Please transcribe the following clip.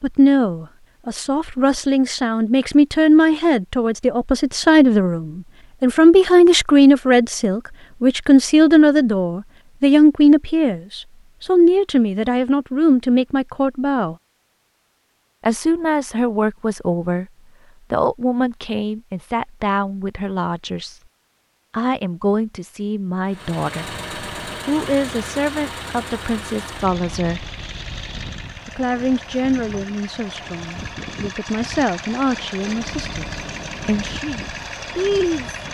But no, a soft rustling sound makes me turn my head towards the opposite side of the room, and from behind a screen of red silk, which concealed another door, the young queen appears, so near to me that I have not room to make my court bow. As soon as her work was over, the old woman came and sat down with her lodgers. I am going to see my daughter, who is a servant of the Princess Gulizar. The Claverings generally remain so strong. Look at myself and Archie and my sisters. And she, please,